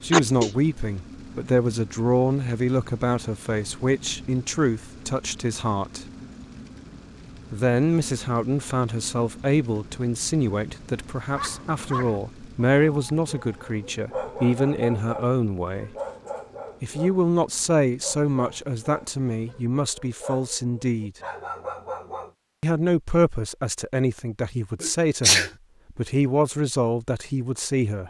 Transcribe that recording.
She was not weeping, but there was a drawn, heavy look about her face which, in truth, touched his heart. Then Mrs. Houghton found herself able to insinuate that perhaps, after all, Mary was not a good creature, even in her own way. "If you will not say so much as that to me, you must be false indeed." He had no purpose as to anything that he would say to her, but he was resolved that he would see her.